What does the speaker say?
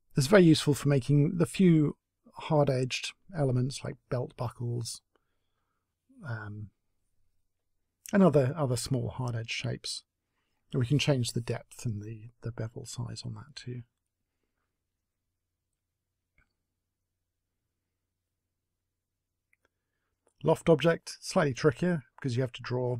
This is very useful for making the few hard-edged elements like belt buckles and other small hard-edged shapes. And we can change the depth and the bevel size on that too. Loft object, slightly trickier because you have to draw